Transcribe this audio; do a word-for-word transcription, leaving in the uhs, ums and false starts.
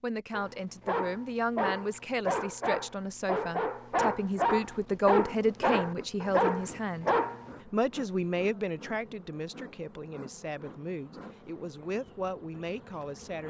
When the Count entered the room, the young man was carelessly stretched on a sofa, tapping his boot with the gold-headed cane which he held in his hand. Much as we may have been attracted to Mister Kipling in his Sabbath moods, it was with what we may call a Saturday